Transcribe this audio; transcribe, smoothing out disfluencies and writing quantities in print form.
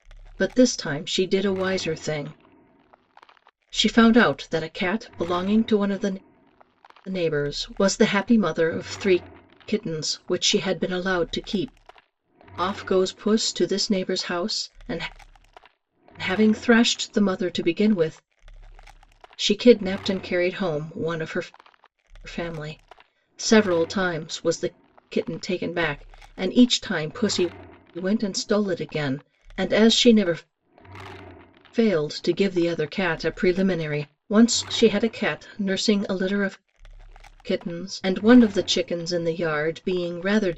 But this time she did a wiser thing. She found out that a cat belonging to one of the neighbors was the happy mother of 3 kittens which she had been allowed to keep. Off goes Puss to this neighbor's house, and having thrashed the mother to begin with, she kidnapped and carried home one of her family. Several times was the kitten taken back, and each time Pussy went and stole it again, and as she never failed to give the other cat a preliminary, once she had a cat nursing a litter of kittens, and one of the chickens in the yard being rather